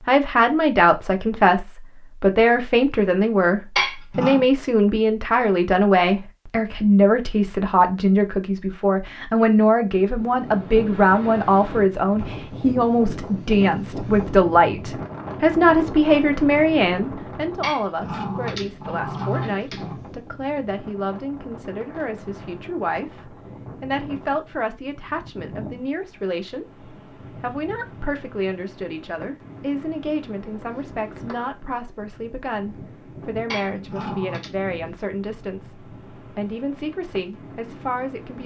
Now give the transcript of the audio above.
I've had my doubts, I confess, but they are fainter than they were, and they may soon be entirely done away. Eric had never tasted hot ginger cookies before, and when Nora gave him one, a big round one all for his own, he almost danced with delight. Has not his behavior to Marianne, and to all of us, for at least the last fortnight, declared that he loved and considered her as his future wife, and that he felt for us the attachment of the nearest relation? Have we not perfectly understood each other? Is an engagement in some respects not prosperously begun, for their marriage must be at a very uncertain distance, and even secrecy, as far as it can be